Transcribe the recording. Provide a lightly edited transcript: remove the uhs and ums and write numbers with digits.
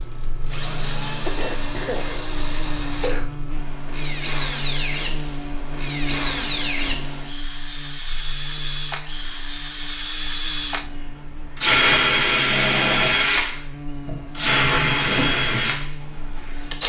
(no speech)